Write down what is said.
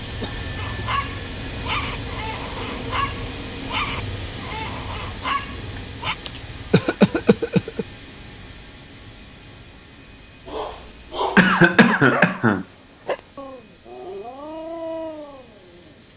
(no speech)